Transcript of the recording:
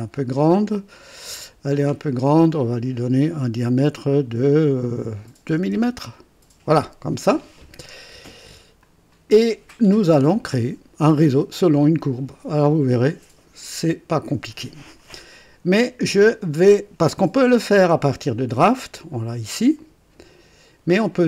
Un peu grande. Elle est un peu grande, on va lui donner un diamètre de 2 mm. Voilà, comme ça. Et nous allons créer un réseau selon une courbe. Alors vous verrez, c'est pas compliqué. Mais je vais, parce qu'on peut le faire à partir de draft, on l'a ici, mais on peut